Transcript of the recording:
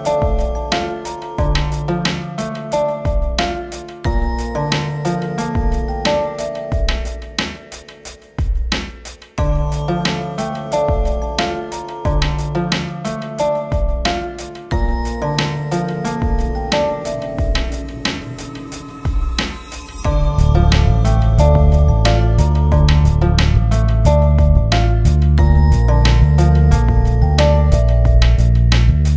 (no speech)